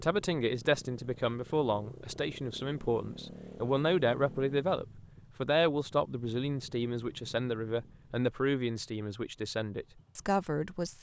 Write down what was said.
Tabatinga is destined to become before long a station of some importance, and will no doubt rapidly develop, for there will stop the Brazilian steamers which ascend the river and the Peruvian steamers which descend it. Discovered was